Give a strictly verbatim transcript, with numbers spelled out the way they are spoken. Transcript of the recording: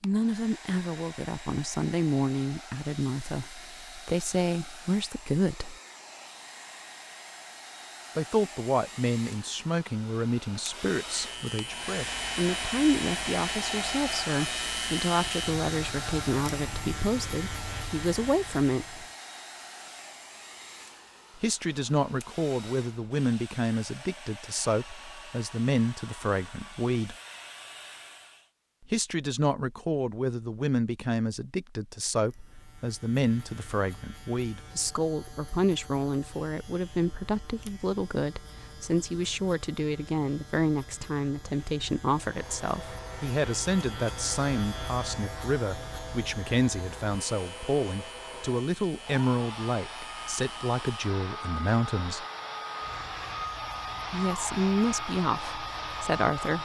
None of them ever will get up on a Sunday morning, added Martha. They say, where's the good? They thought the white men in smoking were emitting spirits with each breath. From the time you left the office yourself, sir, until after the letters were taken out of it to be posted, he was away from it. History does not record whether the women became as addicted to soap as the men to the fragrant weed. History does not record whether the women became as addicted to soap as the men to the fragrant weed. To scold or punish Roland for it would have been productive of little good, since he was sure to do it again the very next time the temptation offered itself. He had ascended that same Parsnip River, which Mackenzie had found so appalling, to a little emerald lake set like a jewel in the mountains. Yes, I must be off, said Arthur,